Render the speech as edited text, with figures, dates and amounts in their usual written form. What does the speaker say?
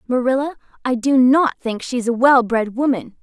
Marilla, I do not think she's a well-bred woman.